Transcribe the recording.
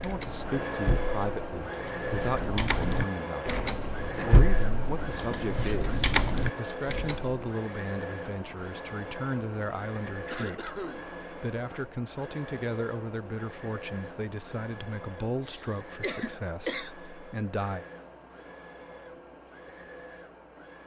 I want to speak to you privately, without your uncle knowing about it, or even what the subject is." Discretion told the little band of adventurers to return to their island retreat, but after consulting together over their bitter fortunes, they decided to make a bold stroke for success and die.